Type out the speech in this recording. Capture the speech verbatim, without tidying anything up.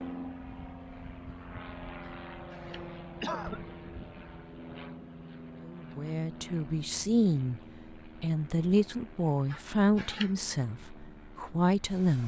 Nowhere to be seen, and the little boy found himself quite alone.